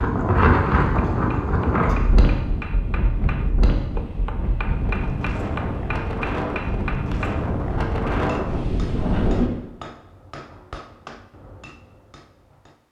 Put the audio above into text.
(no speech)